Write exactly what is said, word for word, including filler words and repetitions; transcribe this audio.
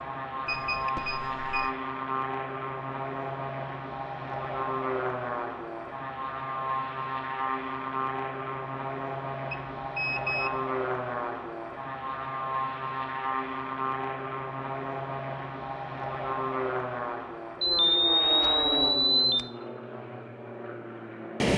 (no speech)